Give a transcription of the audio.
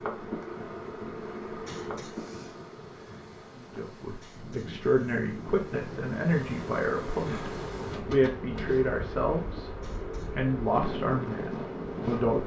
With extraordinary equipment and energy by our opponent, we have betrayed ourselves and lost our men. No doubt